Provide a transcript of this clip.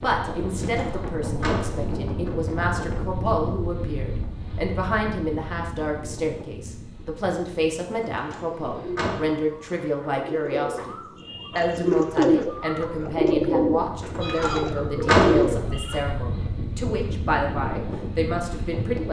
But instead of the person he expected, it was Master Corpol who appeared, and behind him in the half-dark staircase, the pleasant face of Madame Corpol, rendered trivial by curiosity. Elle de Montalet and her companion had watched from their window the details of this ceremony, to which, by the by, they must have been pretty well